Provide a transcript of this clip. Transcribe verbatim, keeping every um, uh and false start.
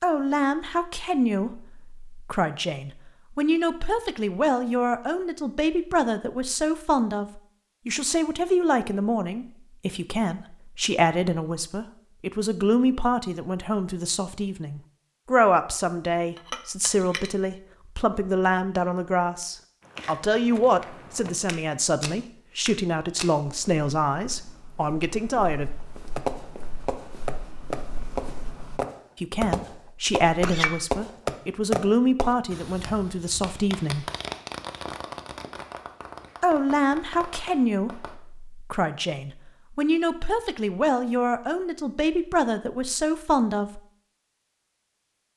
"Oh, Lamb, how can you?" cried Jane, "when you know perfectly well you're our own little baby brother that we're so fond of. You shall say whatever you like in the morning, if you can," she added in a whisper. It was a gloomy party that went home through the soft evening. "Grow up some day," said Cyril bitterly, plumping the lamb down on the grass. "I'll tell you what," said the Psammead suddenly, shooting out its long snail's eyes. "I'm getting tired of If you can," she added in a whisper. It was a gloomy party that went home through the soft evening. "Oh, Lamb, how can you?" cried Jane, "when you know perfectly well you're our own little baby brother that we're so fond of."